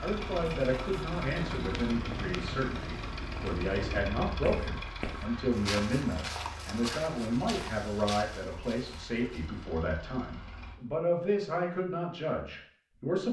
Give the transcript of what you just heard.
I replied that I could not answer with any degree of certainty, for the ice had not broken until near midnight, and the traveler might have arrived at a place of safety before that time. But of this I could not judge. Your